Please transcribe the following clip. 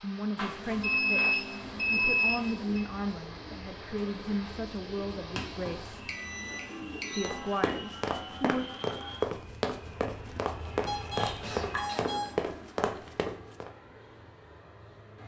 In one of his frantic fits, he put on the green armor that had created him such a world of disgrace. The esquires, who were